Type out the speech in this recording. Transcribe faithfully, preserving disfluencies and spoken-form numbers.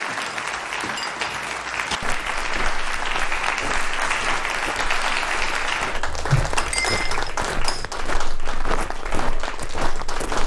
(no speech)